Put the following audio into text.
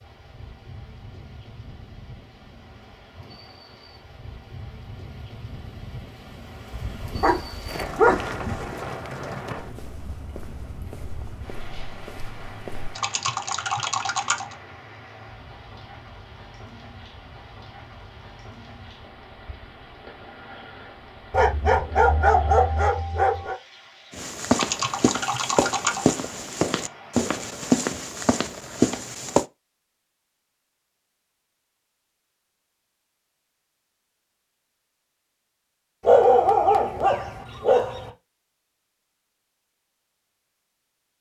(no speech)